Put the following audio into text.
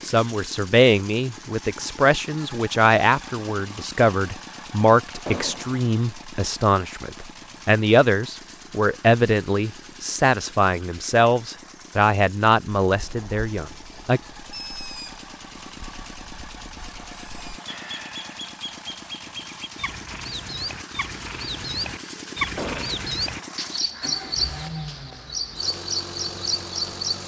Some were surveying me with expressions which I afterward discovered marked extreme astonishment, and the others were evidently satisfying themselves that I had not molested their young.